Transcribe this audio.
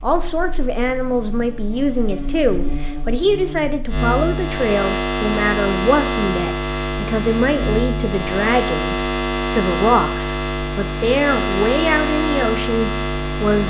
All sorts of animals might be using it too, but he decided to follow the trail no matter what he met, because it might lead to the dragon, to the rocks. But there, way out in the ocean, was